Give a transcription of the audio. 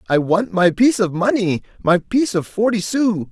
I want my piece of money, my piece of 40 sous.